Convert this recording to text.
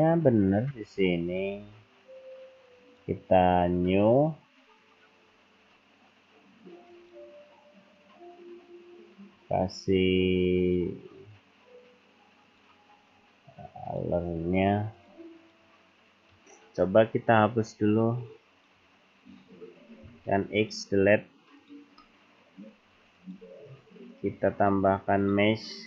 Ya bener di sini. Kita new. Kasih colornya. Coba kita hapus dulu. Dan X delete. Kita tambahkan mesh.